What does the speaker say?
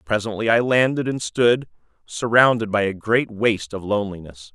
Presently I landed and stood, surrounded by a great waste of loneliness.